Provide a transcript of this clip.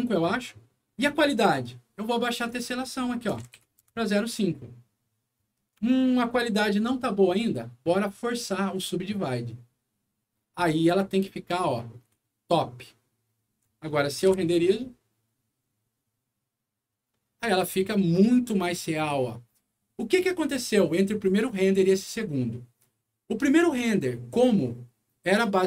eu acho. E a qualidade? Eu vou abaixar a tesselação aqui, ó, para 0,5. A qualidade não tá boa ainda? Bora forçar o subdivide. Aí ela tem que ficar, ó, top. Agora, se eu renderizo, aí ela fica muito mais real, ó. O que aconteceu entre o primeiro render e esse segundo? O primeiro render, como era